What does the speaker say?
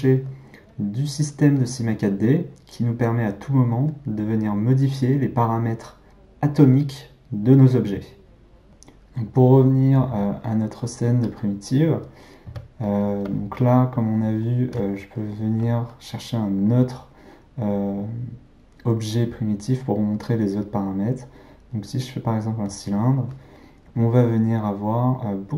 du système de CIMA 4D qui nous permet à tout moment de venir modifier les paramètres atomiques de nos objets. Donc pour revenir à notre scène de primitive, donc là, comme on a vu, je peux venir chercher un autre objet primitif pour vous montrer les autres paramètres. Donc si je fais par exemple un cylindre, on va venir avoir